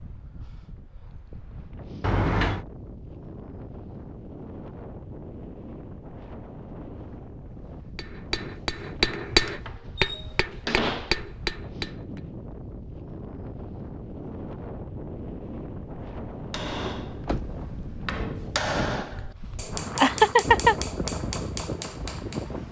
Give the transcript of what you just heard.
(no speech)